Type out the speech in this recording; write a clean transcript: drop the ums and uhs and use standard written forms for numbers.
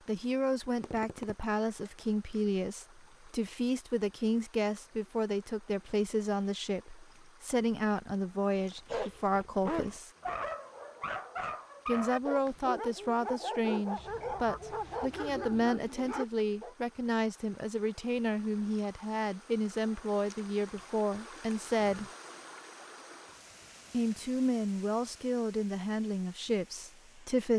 The heroes went back to the palace of King Peleus to feast with the king's guests before they took their places on the ship, setting out on the voyage to far Colchis. Genzaburô thought this rather strange, but, looking at the man attentively, recognized him as a retainer whom he had had in his employ the year before, and said, "Came 2 men well skilled in the handling of ships, Tiphys